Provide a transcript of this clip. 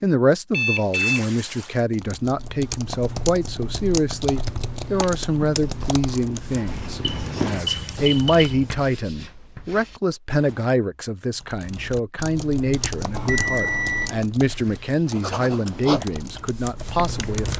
In the rest of the volume, where Mr. Catty does not take himself quite so seriously, there are some rather pleasing things, as a mighty Titan. Reckless panegyrics of this kind show a kindly nature and a good heart, and Mr. Mackenzie's Highland Daydreams could not possibly have